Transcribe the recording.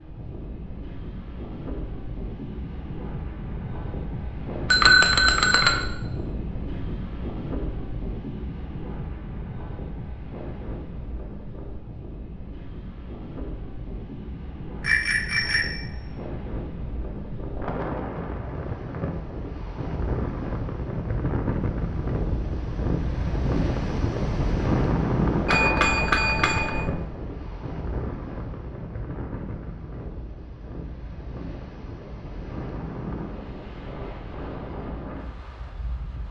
(no speech)